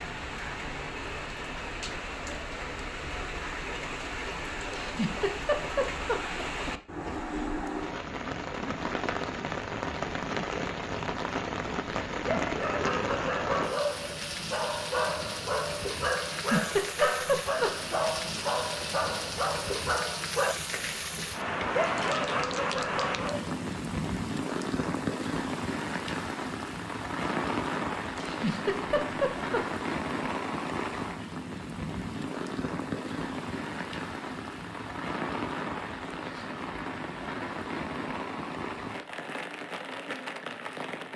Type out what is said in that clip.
(no speech)